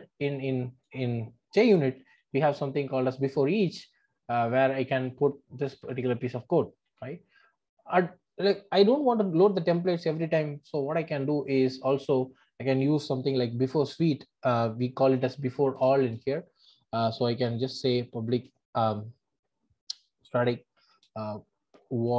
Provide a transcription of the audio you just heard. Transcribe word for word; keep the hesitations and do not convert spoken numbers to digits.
in, in, in JUnit, we have something called as before each, uh, where I can put this particular piece of code, right? I, like, I don't want to load the templates every time. So what I can do is also, I can use something like before suite. Uh, we call it as before all in here. Uh, so I can just say public um, static uh,